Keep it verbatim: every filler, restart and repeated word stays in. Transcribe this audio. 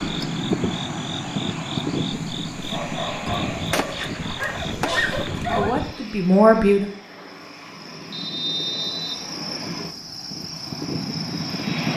What could be more beautiful?